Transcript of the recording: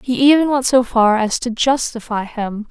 He even went so far as to justify him